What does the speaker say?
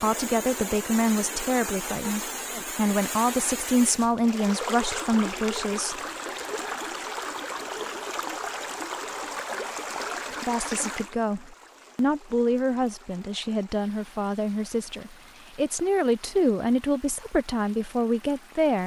Altogether, the baker man was terribly frightened, and when all the 16 small Indians rushed from the bushes, fast as he could go. Not bully her husband as she had done her father and her sister. "It's nearly 2, and it will be supper time before we get there."